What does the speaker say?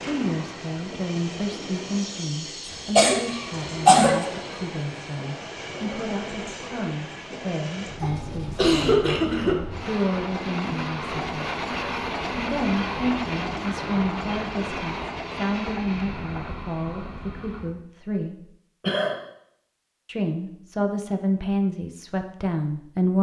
2 years ago, during the first week in June, a British cabin arrived at Seagrove and put up its tongue there and sweet who were within English city. Then, Franklin, as from a far distance, sounded in the air the call of the cuckoo 3. Train saw the 7 pansies swept down and